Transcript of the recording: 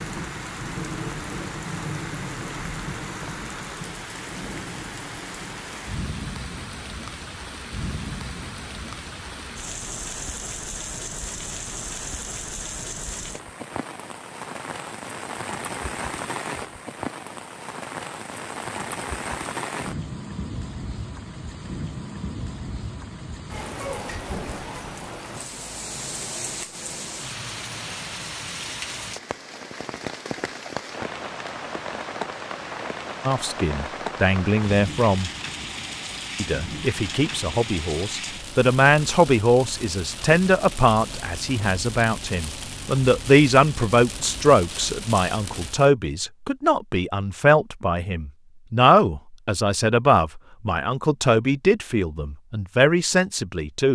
Half skin dangling therefrom. If he keeps a hobby horse, that a man's hobby horse is as tender a part as he has about him, and that these unprovoked strokes at my Uncle Toby's could not be unfelt by him. No, as I said above, my Uncle Toby did feel them, and very sensibly too.